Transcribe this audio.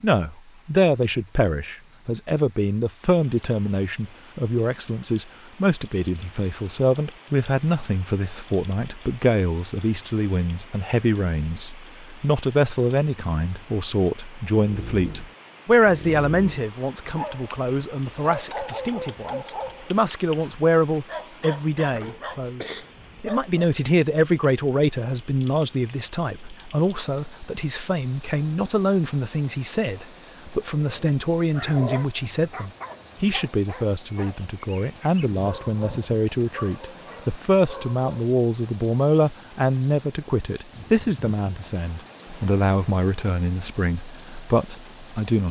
No, there they should perish, has ever been the firm determination of your Excellency's most obedient and faithful servant. We have had nothing for this fortnight but gales of easterly winds and heavy rains. Not a vessel of any kind or sort joined the fleet. Whereas the Alimentive wants comfortable clothes and the Thoracic distinctive ones, the Muscular wants wearable, everyday clothes. It might be noted here that every great orator has been largely of this type, and also that his fame came not alone from the things he said, but from the stentorian tones in which he said them. He should be the first to lead them to glory, and the last when necessary to retreat, the first to mount the walls of the Bormola, and never to quit it. This is the man to send, and allow of my return in the spring. But I do not